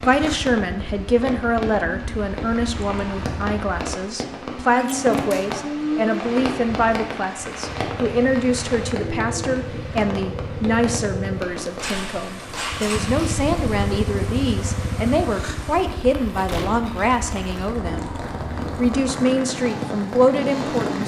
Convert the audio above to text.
Vida Sherman had given her a letter to an earnest woman with eyeglasses, plaid silkways, and a belief in Bible classes, who introduced her to the pastor and the nicer members of Tincomb. There was no sand around either of these, and they were quite hidden by the long grass hanging over them. Reduced Main Street from bloated importance